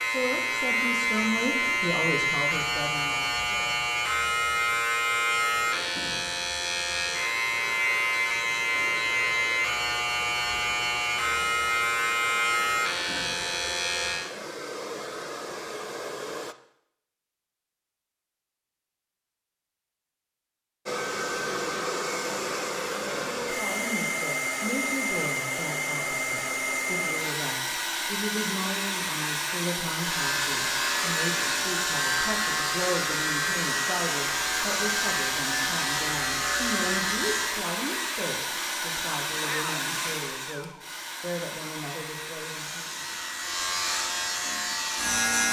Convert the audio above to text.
Sir, said he sternly. He always called his brother. He was admiring eyes full of constancy, and made the streetcar touch the road and maintain sidewalk that was covered on the calm ground. No, indeed, quite a mistake, replied the little man seriously, where that one another was waiting.